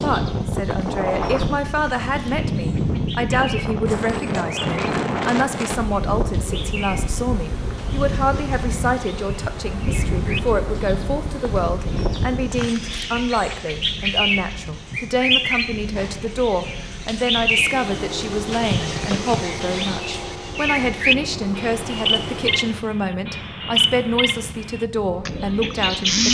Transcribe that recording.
But, said Andrea, if my father had met me, I doubt if he would have recognized me. I must be somewhat altered since he last saw me. You would hardly have recited your touching history before it would go forth to the world and be deemed unlikely and unnatural. The dame accompanied her to the door, and then I discovered that she was lame and hobbled very much. When I had finished and Kirsty had left the kitchen for a moment, I sped noiselessly to the door and looked out into the